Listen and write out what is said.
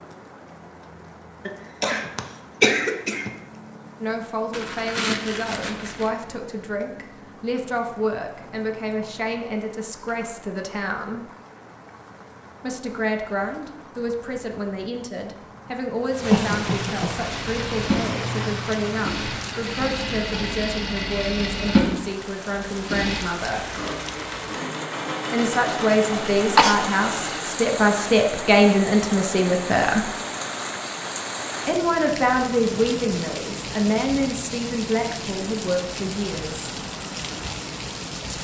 No fault or failing of his own, his wife took to drink, left off work, and became a shame and a disgrace to the town. Mr. Gradgrind, who was present when they entered, having always been found to tell such dreadful tales of his bringing up, reproached her for deserting her boy in his infancy to a drunken grandmother. In such ways as these, Harthouse, step by step, gained an intimacy with her. In one of Bounderby's weaving mills, a man named Stephen Blackpool had worked for years.